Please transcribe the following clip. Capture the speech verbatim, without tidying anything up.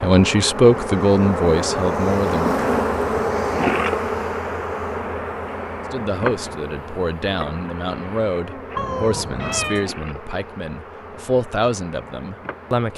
And when she spoke, the golden voice held more than stood the host that had poured down the mountain road, horsemen, spearsmen, pikemen, a full thousand of them. Lemmic